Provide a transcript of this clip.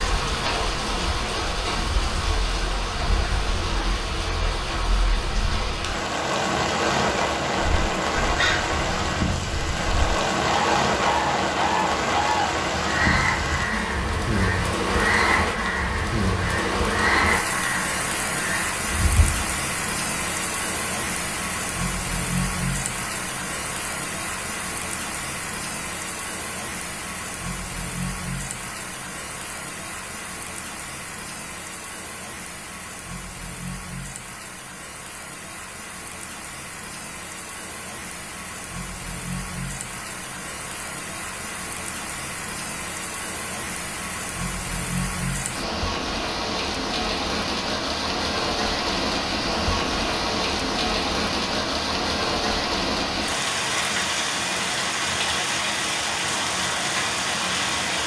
(no speech)